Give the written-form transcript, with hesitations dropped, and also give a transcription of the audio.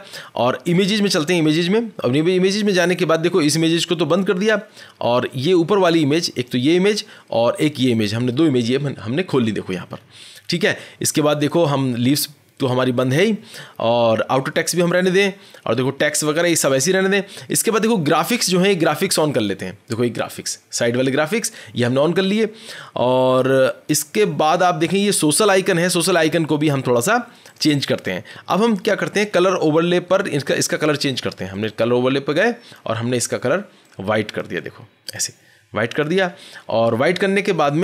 और इमेजेस में चलते हैं। इमेजेस में, अब इमेजेस में जाने के बाद देखो इस इमेजेस को तो बंद कर दिया, और ये ऊपर वाली इमेज, एक तो ये इमेज और एक ये इमेज, हमने 2 इमेज ये हमने खोल ली, देखो यहाँ पर, ठीक है। इसके बाद देखो हम लीव्स तो हमारी बंद है ही, और आउटर टेक्स्ट भी हम रहने दें, और देखो टेक्स्ट वगैरह ये सब ऐसे ही रहने दें। इसके बाद देखो ग्राफिक्स जो है, ग्राफिक्स ऑन कर लेते हैं। देखो ये ग्राफिक्स, साइड वाले ग्राफिक्स ये हमने ऑन कर लिए, और इसके बाद आप देखें ये सोशल आइकन है, सोशल आइकन को भी हम थोड़ा सा चेंज करते हैं। अब हम क्या करते हैं, कलर ओवरले पर इसका कलर चेंज करते हैं। हमने कलर ओवरले पर गए और हमने इसका कलर वाइट कर दिया, देखो ऐसे वाइट कर दिया, और वाइट करने के बाद में